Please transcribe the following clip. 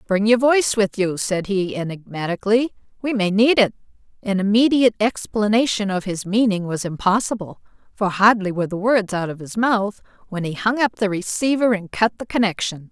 "Bring your voice with you," said he enigmatically. "We may need it." An immediate explanation of his meaning was impossible, for hardly were the words out of his mouth when he hung up the receiver and cut the connection.